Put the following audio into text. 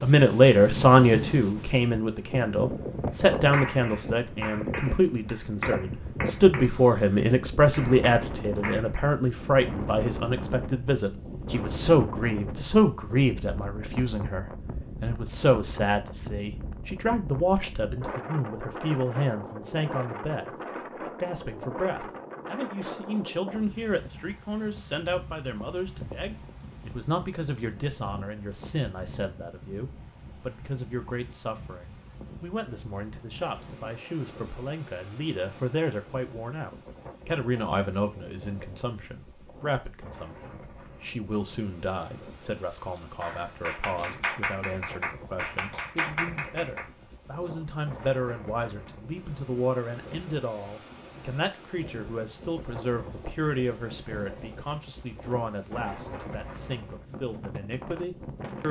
A minute later Sónya too came in with the candle, set down the candlestick, and, completely disconcerted, stood before him inexpressibly agitated and apparently frightened by his unexpected visit. She was so grieved at my refusing her, and it was so sad to see. She dragged the washtub into the room with her feeble hands and sank on the bed, gasping for breath. "Haven't you seen children here at the street corners sent out by their mothers to beg?" "It was not because of your dishonor and your sin I said that of you, but because of your great suffering. We went this morning to the shops to buy shoes for Polenka and Lida, for theirs are quite worn out. Katerina Ivanovna is in consumption, rapid consumption. She will soon die," said Raskolnikov after a pause, without answering the question. "It would be better, 1,000 times better and wiser, to leap into the water and end it all. Can that creature who has still preserved the purity of her spirit be consciously drawn at last into that sink of filth and iniquity?